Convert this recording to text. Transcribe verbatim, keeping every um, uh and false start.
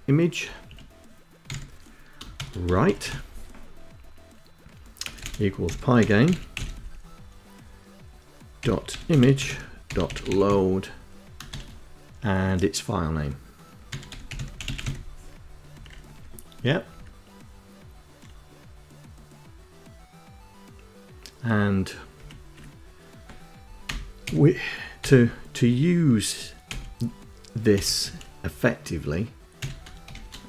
image. Right equals pygame dot image dot load and its file name. Yep. And we to to use this effectively,